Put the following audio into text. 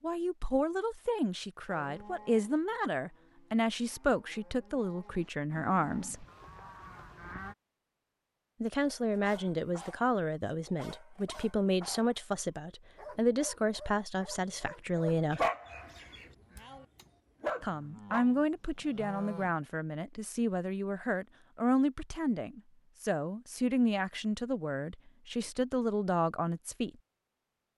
"Why, you poor little thing," she cried. "What is the matter?" And as she spoke, she took the little creature in her arms. The counselor imagined it was the cholera that was meant, which people made so much fuss about, and the discourse passed off satisfactorily enough. "Come, I'm going to put you down on the ground for a minute to see whether you were hurt or only pretending." So, suiting the action to the word, she stood the little dog on its feet.